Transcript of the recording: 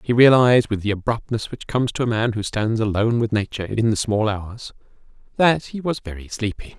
He realized, with the abruptness which comes to a man who stands alone with nature in the small hours, that he was very sleepy.